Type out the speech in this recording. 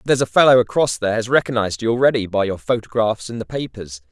There's a fellow across there has recognised you already by your photographs in the papers.